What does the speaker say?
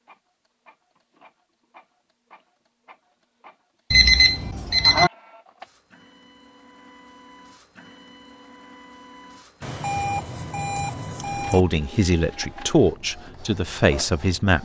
holding his electric torch to the face of his map.